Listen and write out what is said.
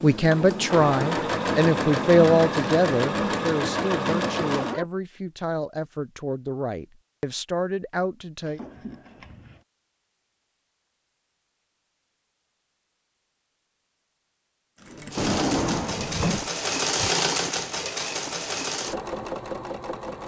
We can but try, and if we fail altogether, there is still virtue in every futile effort toward the right. I have started out to take